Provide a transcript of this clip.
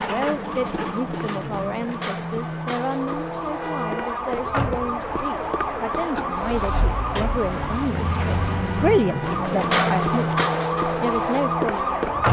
Well said wisdom of our ancestors. There are no certain answers, there is no guarantee. But I enjoy that it's clever and so mystery. It's brilliant, it's that type of movie. There is no falling out.